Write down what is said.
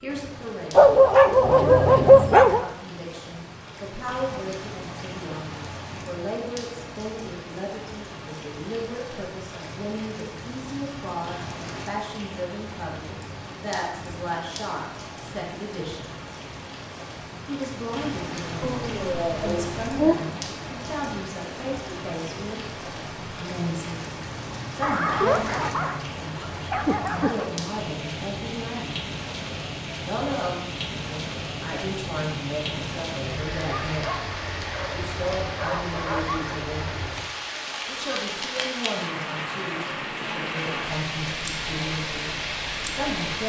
Here's a cool idea. Imagine a small collection of high-energy antique wines or labels filled with levity with the deliberate purpose of winning the fleecy applause of a fashion-driven public. That's the Glass Shot, second edition. He was blinded with the allure, and spun around and found himself face to face with Maisie. Someone else was paying attention. Violet nodded and faintly laughed. Don't know, she said. I've been trying to make myself over yet, but you start finding them unreasonable. We shall be 2 in the morning if I choose, said little Constance disputtingly. Someone